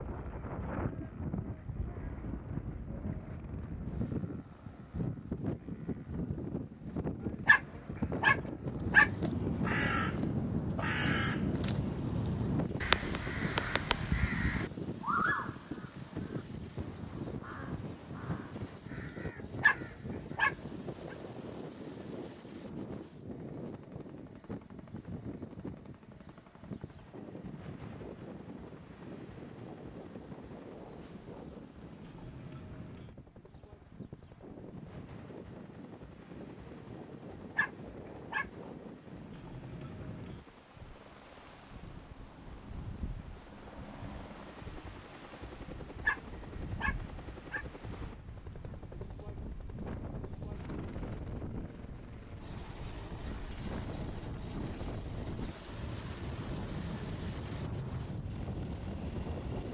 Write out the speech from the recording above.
(no speech)